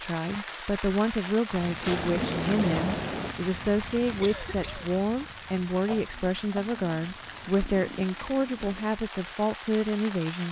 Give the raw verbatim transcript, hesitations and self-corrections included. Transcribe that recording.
tried, but the want of real gratitude which, in them, is associated with such warm and wordy expressions of regard, with their incorrigible habits of falsehood and evasion,